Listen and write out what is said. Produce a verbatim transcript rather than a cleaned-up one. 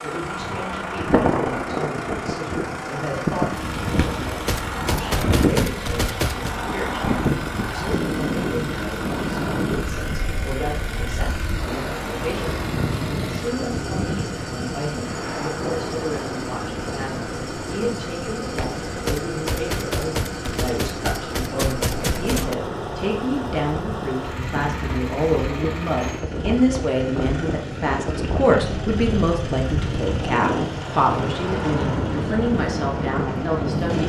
In this way, the man who had the fastest horse would be the most likely to kill the cow. Father, she would be confronting myself down, I felt the stone